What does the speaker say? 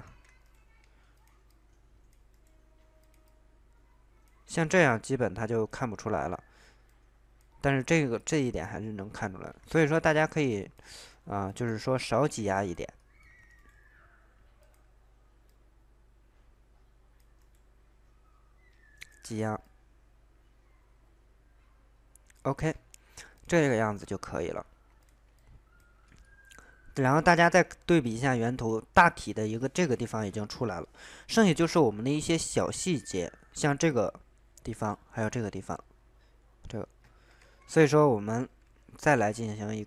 像这样基本它就看不出来了，但是这一点还是能看出来。所以说大家可以就是说少挤压一点。挤压 ，OK， 这个样子就可以了。然后大家再对比一下原图，大体的这个地方已经出来了，剩下就是我们的一些小细节，像这个地方还有这个地方，所以说我们再来进行一